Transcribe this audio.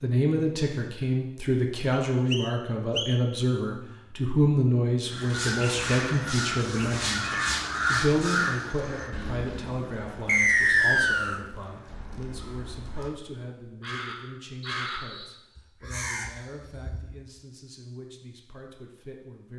The name of the ticker came through the casual remark of an observer to whom the noise was the most striking feature of the meeting. The building and equipment of private telegraph lines was also entered upon. Links were supposed to have been made with interchangeable parts, but as a matter of fact, the instances in which these parts would fit were very